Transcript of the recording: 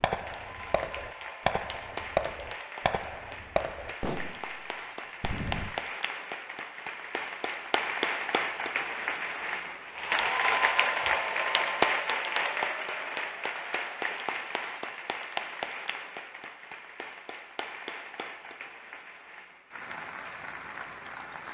(no speech)